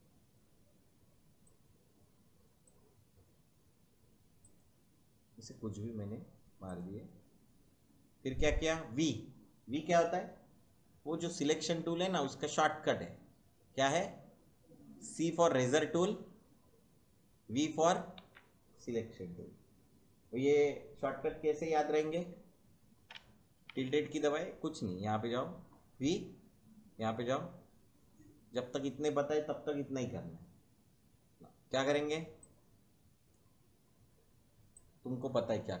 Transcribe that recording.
इसे कुछ भी मैंने मार दिए। फिर क्या किया, वी क्या होता है, वो जो सिलेक्शन टूल है ना उसका शॉर्टकट है, क्या है, C for razor tool, V for selection tool. तो ये शॉर्टकट कैसे याद रहेंगे, टिल्डेड की दबाए, कुछ नहीं, यहाँ पे जाओ V, यहाँ पे जाओ, जब तक इतने बताए तब तक इतना ही करना है। क्या करेंगे, तुमको पता है क्या